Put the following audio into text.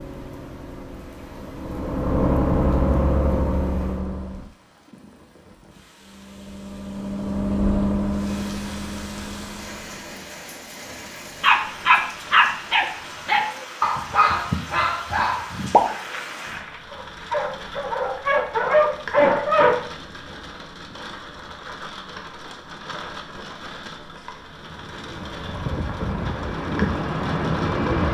(no speech)